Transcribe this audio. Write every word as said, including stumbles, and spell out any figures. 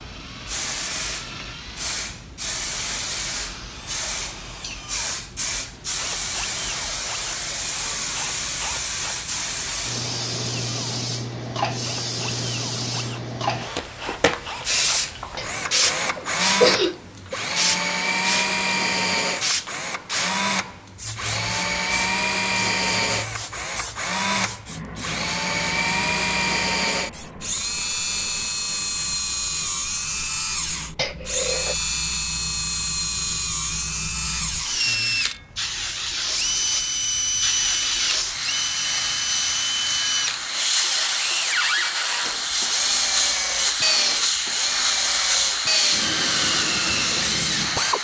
(no speech)